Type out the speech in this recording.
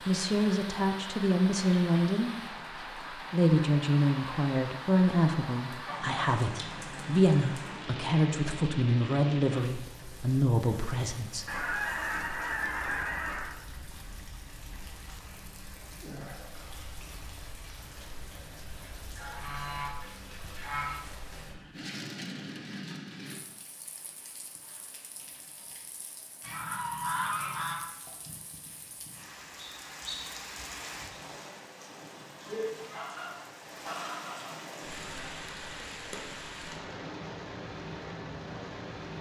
Monsieur is attached to the embassy in London? Lady Georgina inquired, growing affable. I have it. Vienna. A carriage with footmen in red livery. A noble presence.